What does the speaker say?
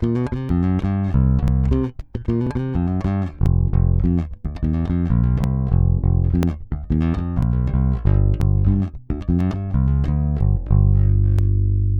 (no speech)